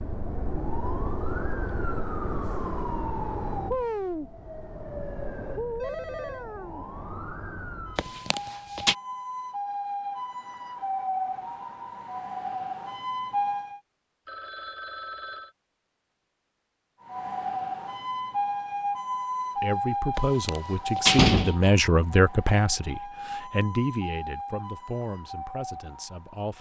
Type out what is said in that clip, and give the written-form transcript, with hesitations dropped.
Every proposal which exceeded the measure of their capacity, and deviated from the forms and precedents of all